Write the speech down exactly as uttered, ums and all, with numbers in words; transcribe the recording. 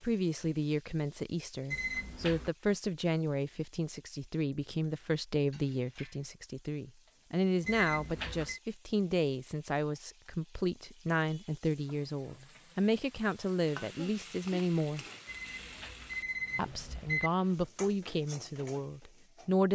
Previously, the year commenced at Easter, so that the first of January fifteen sixty-three became the first day of the year fifteen sixty-three. And it is now but just fifteen days since I was complete nine and thirty years old. I make account to live at least as many more. Lapsed and gone before you came into the world, nor